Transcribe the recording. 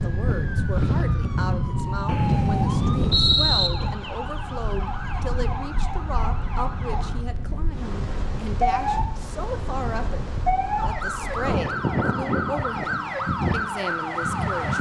The words were hardly out of his mouth when the stream swelled and overflowed till it reached the rock up which he had climbed, and dashed so far up it that the spray flew over him. Examine this carriage